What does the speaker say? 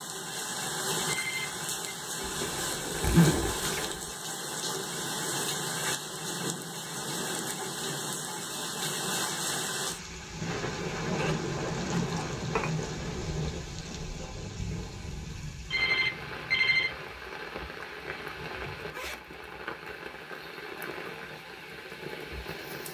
(no speech)